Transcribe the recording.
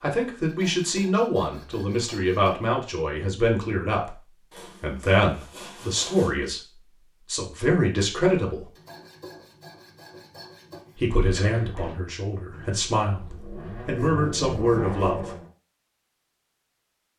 I think that we should see no one till the mystery about Mountjoy has been cleared up. And then the story is so very discreditable." He put his hand upon her shoulder and smiled and murmured some word of love.